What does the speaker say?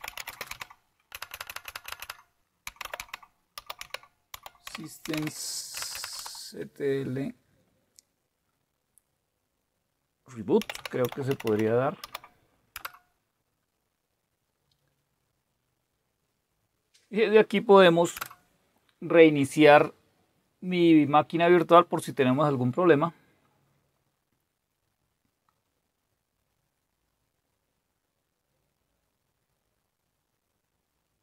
systemctl reboot, creo que se podría dar. Y de aquí podemos reiniciar mi máquina virtual por si tenemos algún problema.